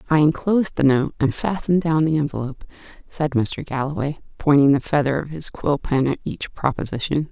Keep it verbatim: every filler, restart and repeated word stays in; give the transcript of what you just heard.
"I enclosed the note and fastened down the envelope," said Mister Galloway, pointing the feather of his quill pen at each proposition.